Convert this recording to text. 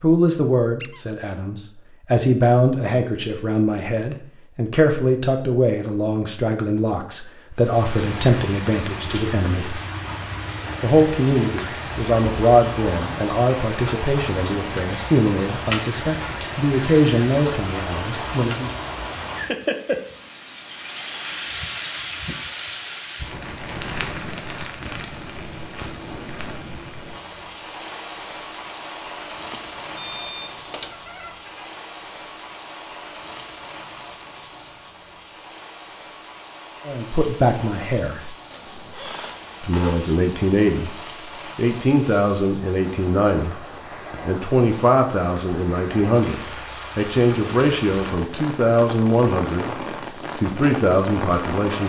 "Fool is the word," said Adams, as he bound a handkerchief round my head, and carefully tucked away the long straggling locks that offered a tempting advantage to the enemy. The whole community was on the broad brim, and our participation in the affair seemingly unsuspected. The occasion may come round when it... and put back my hair. Camille's in 1880, 18,000 in 1890, and 25,000 in 1900. A change of ratio from 2,100 to 3,000 population